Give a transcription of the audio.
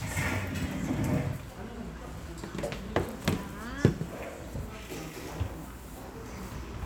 (no speech)